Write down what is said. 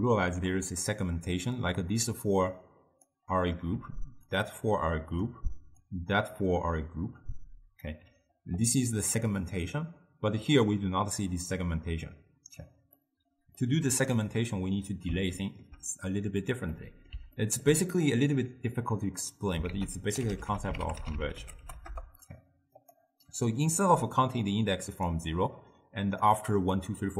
realize there is a segmentation, like this for our group, that for our group, that for our group. Okay, this is the segmentation, but here we do not see this segmentation. Okay, to do the segmentation, we need to delay things a little bit differently. It's basically a little bit difficult to explain, but it's basically a concept of conversion. Okay. So instead of counting the index from 0 and after 1, 2, 3, 4,